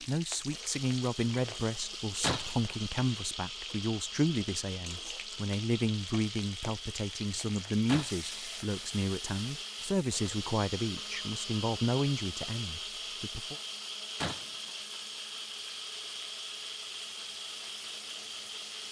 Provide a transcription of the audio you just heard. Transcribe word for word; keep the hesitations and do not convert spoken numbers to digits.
No sweet-singing robin redbreast or soft-honking canvasback for yours truly this A M, when a living, breathing, palpitating son of the Muses lurks near at hand. Services required of each must involve no injury to any. The perform-